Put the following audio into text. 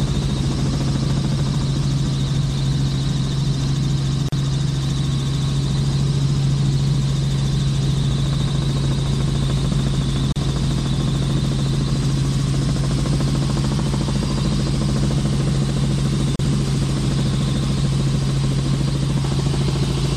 (no speech)